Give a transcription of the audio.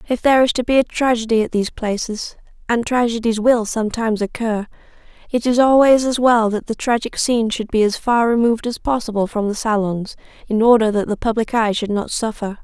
If there is to be a tragedy at these places, and tragedies will sometimes occur, it is always as well that the tragic scene should be as far removed as possible from the salons, in order that the public eye should not suffer.